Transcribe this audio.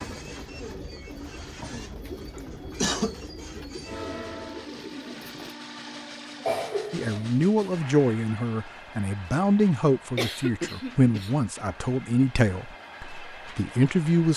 A renewal of joy in her and a bounding hope for the future when once I told any tale. The interview was